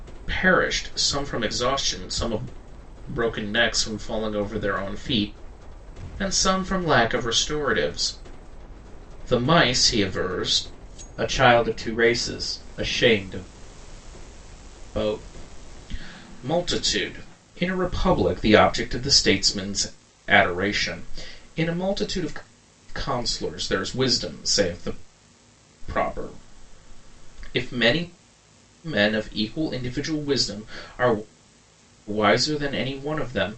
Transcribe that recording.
perished, some from exhaustion, some of broken necks from falling over their own feet, and some from lack of restoratives. The mice, he avers, a child of two races, ashamed of both. Multitude. In a republic, the object of the statesman's adoration. In a multitude of counselors there is wisdom, saith the proverb. If many men of equal individual wisdom are wiser than any one of them,